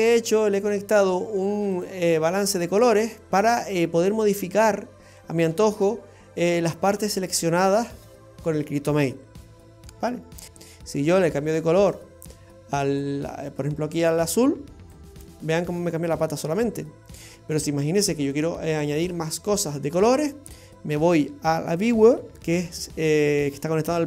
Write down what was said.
he hecho, le he conectado un balance de colores para poder modificar a mi antojo las partes seleccionadas con el CryptoMate, ¿vale? Si yo le cambio de color, por ejemplo aquí al azul, vean cómo me cambia la pata solamente. Pero si imagínense que yo quiero añadir más cosas de colores, me voy a la viewer, que está conectado